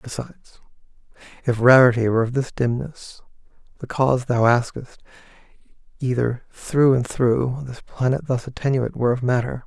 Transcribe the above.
Besides, if rarity were of this dimness, the cause thou askest, either through and through this planet thus attenuate were of matter,